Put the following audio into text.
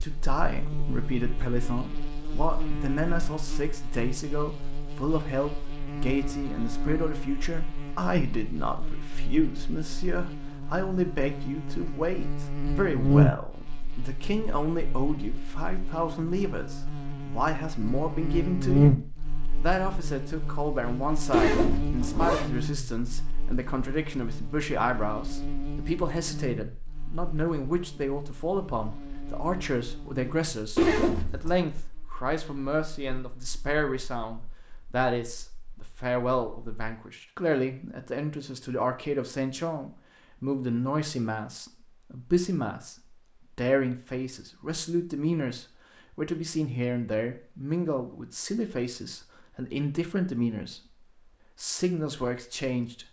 "To die!" repeated Pelisson. "What, the men I saw 6 days ago, full of health, gayety, and the spirit of the future?" "I did not refuse, monsieur; I only begged you to wait." "Very well; the king only owed you 5,000 livres. Why has more been given to you?" That officer took Colbert on one side, in spite of his resistance and the contradiction of his bushy eyebrows. The people hesitated, not knowing which they ought to fall upon, the archers or the aggressors. At length cries for mercy and of despair resound, that is, the farewell of the vanquished. Clearly, at the entrances to the Arcade of Saint Jean, moved a noisy mass, a busy mass. Daring faces, resolute demeanors, were to be seen here and there, mingled with silly faces and indifferent demeanors. Signals were exchanged,